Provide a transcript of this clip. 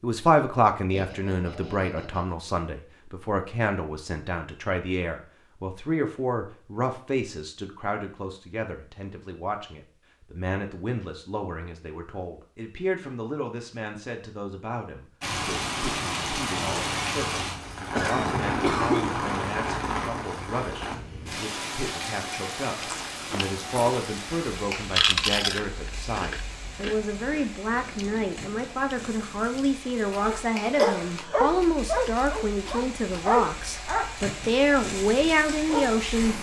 It was 5 o'clock in the afternoon of the bright autumnal Sunday before a candle was sent down to try the air, while 3 or 4 rough faces stood crowded close together, attentively watching it, the man at the windlass lowering as they were told. It appeared from the little this man said to those about him, the lost man was falling behind an accident couple of rubbish, which hit was half choked up, and that his fall had been further broken by some jagged earth at the side. It was a very black night, and my father could hardly see the rocks ahead of him. Almost dark when he came to the rocks. But there, way out in the ocean,